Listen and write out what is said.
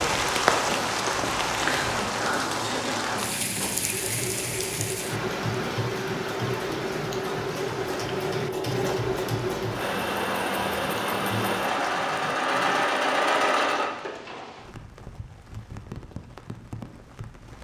(no speech)